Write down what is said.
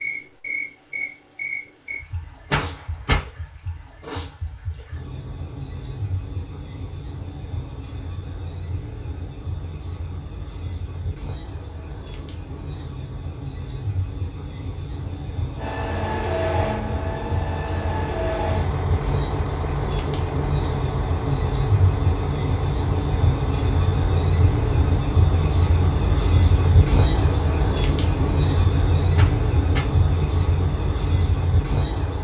(no speech)